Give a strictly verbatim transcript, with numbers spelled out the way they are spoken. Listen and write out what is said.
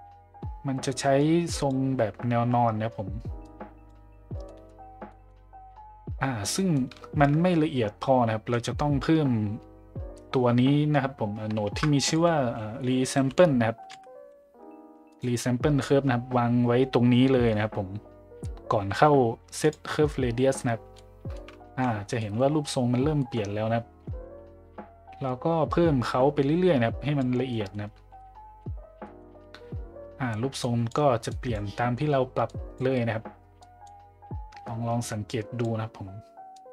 มันจะใช้ทรงแบบแนวนอนนะผมอ่าซึ่งมันไม่ละเอียดพอนะครับเราจะต้องเพิ่มตัวนี้นะครับผมโน้ตที่มีชื่อว่า resample นะครับ resample curve นะครับวางไว้ตรงนี้เลยนะครับผมก่อนเข้า set curve radius นะครับอ่าจะเห็นว่ารูปทรงมันเริ่มเปลี่ยนแล้วนะครับเราก็เพิ่มเขาไปเรื่อยๆนะครับให้มันละเอียดนะครับอ่ารูปทรงก็จะเปลี่ยนตามที่เราปรับเลยนะครับลองลองสังเกตดูนะครับผม